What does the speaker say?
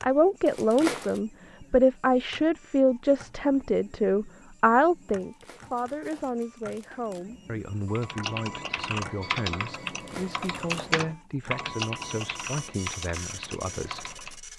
I won't get lonesome, but if I should feel just tempted to, I'll think Father is on his way home. Very unworthy like to some of your friends is because their defects are not so striking to them as to others.